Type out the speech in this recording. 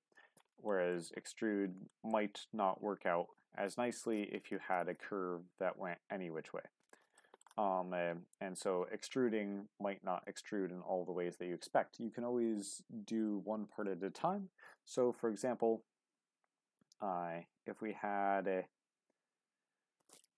whereas extrude might not work out as nicely if you had a curve that went any which way. And so extruding might not extrude in all the ways that you expect. You can always do one part at a time. So for example, if we had